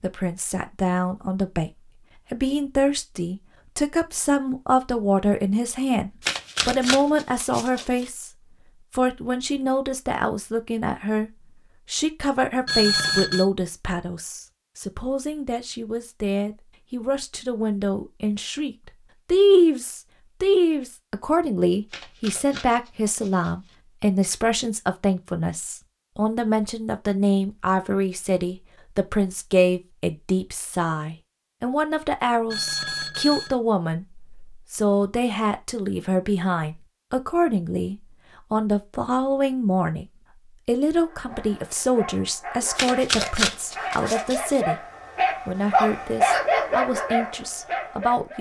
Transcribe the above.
The prince sat down on the bank, and being thirsty, took up some of the water in his hand. But the moment I saw her face, for when she noticed that I was looking at her, she covered her face with lotus petals. Supposing that she was dead, he rushed to the window and shrieked, "Thieves! Thieves!" Accordingly, he sent back his salam and expressions of thankfulness. On the mention of the name Ivory City, the prince gave a deep sigh, and one of the arrows killed the woman, so they had to leave her behind. Accordingly, on the following morning, a little company of soldiers escorted the prince out of the city. When I heard this, I was anxious about